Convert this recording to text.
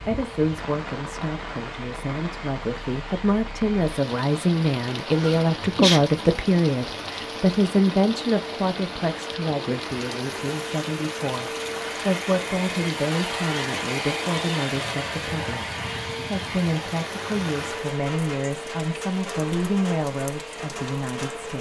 Edison's work in stock printers and telegraphy had marked him as a rising man in the electrical art of the period, but his invention of quadruplex telegraphy in 1874 was what brought him very prominently before the notice of the public. Has been in practical use for many years on some of the leading railroads of the United States.